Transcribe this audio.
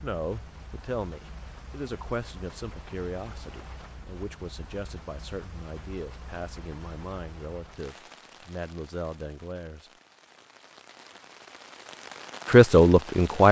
No, but tell me. It is a question of simple curiosity, and which was suggested by certain ideas passing in my mind relative to Mademoiselle Danglars." Christo looked inquiringly